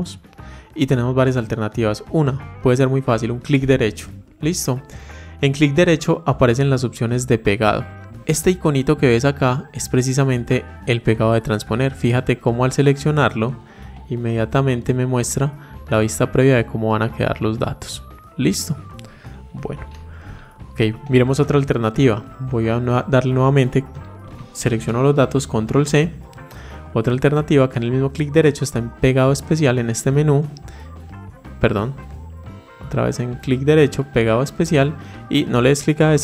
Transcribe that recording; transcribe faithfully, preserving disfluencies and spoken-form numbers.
y tenemos varias alternativas. Una, puede ser muy fácil, un clic derecho. Listo. En clic derecho aparecen las opciones de pegado. Este iconito que ves acá es precisamente el pegado de transponer. Fíjate cómo al seleccionarlo inmediatamente me muestra la vista previa de cómo van a quedar los datos. Listo. Bueno. Ok, miremos otra alternativa. Voy a darle nuevamente, selecciono los datos, control C. Otra alternativa que en el mismo clic derecho está en pegado especial en este menú. Perdón. Otra vez en clic derecho, pegado especial, y no le des clic a ese